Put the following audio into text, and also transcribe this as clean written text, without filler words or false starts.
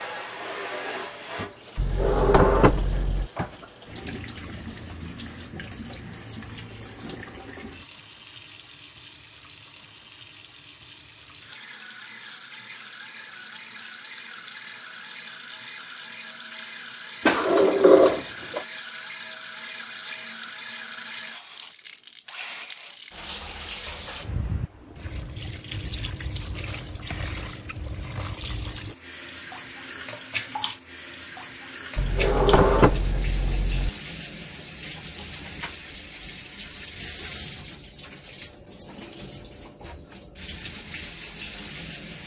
(no speech)